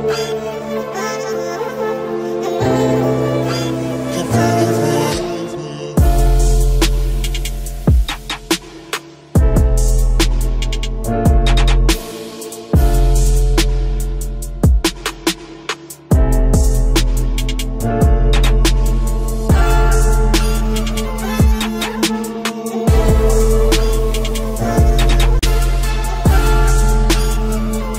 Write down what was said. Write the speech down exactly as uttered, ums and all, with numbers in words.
(no speech)